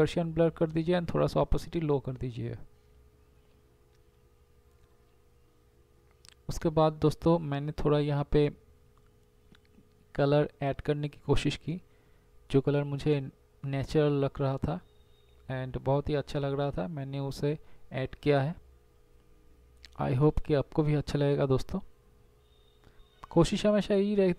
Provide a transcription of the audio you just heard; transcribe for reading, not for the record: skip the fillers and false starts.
Persian blur कर दीजिए and थोड़ा सा ऑपोसिटी लो कर दीजिए। उसके बाद दोस्तों मैंने थोड़ा यहाँ पे कलर ऐड करने की कोशिश की, जो कलर मुझे नेचुरल लग रहा था एंड बहुत ही अच्छा लग रहा था, मैंने उसे ऐड किया है। आई होप कि आपको भी अच्छा लगेगा दोस्तों। कोशिश हमेशा यही